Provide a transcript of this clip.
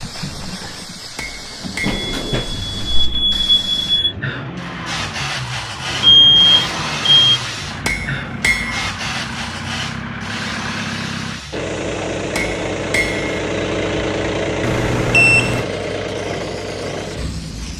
(no speech)